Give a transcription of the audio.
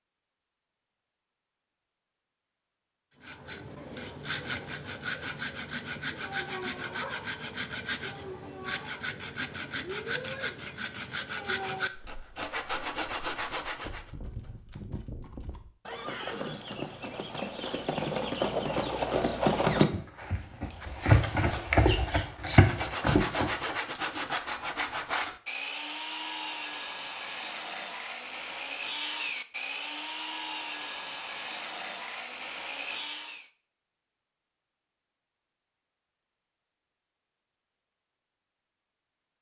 (no speech)